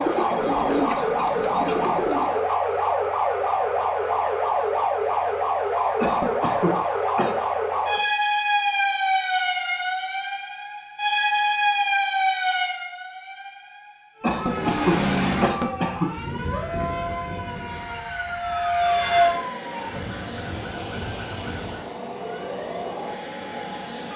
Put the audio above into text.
(no speech)